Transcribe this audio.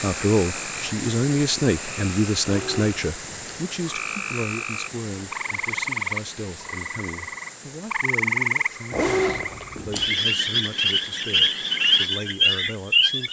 After all, she is only a snake, and with a snake's nature, which is to keep low and squirm and proceed by stealth and cunning, a white worm will not try to eat, though she has so much of it to spare, that Lady Arabella seems